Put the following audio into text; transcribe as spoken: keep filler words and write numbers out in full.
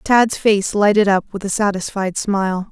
Tad's face lighted up with a satisfied smile.